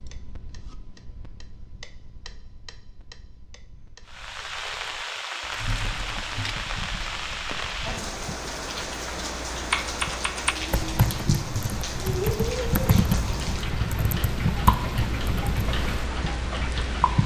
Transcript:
(no speech)